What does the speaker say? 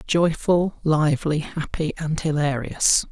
joyful, lively, happy and hilarious.